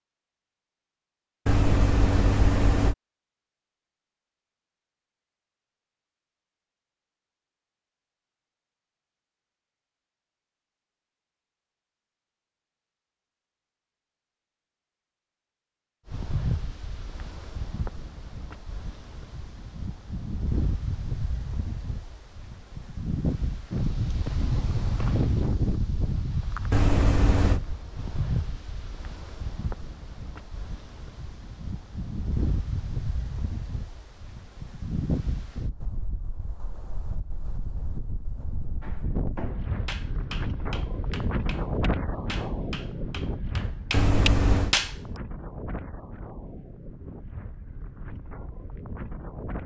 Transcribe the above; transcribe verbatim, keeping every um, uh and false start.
(no speech)